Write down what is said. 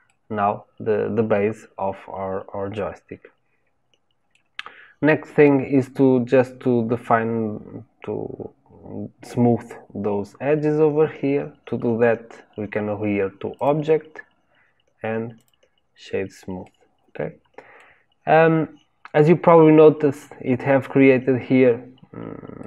now the base of our joystick. Next thing is to define, to smooth those edges over here. To do that, we can go here to Object and Shade Smooth. Okay. As you probably noticed, it have created here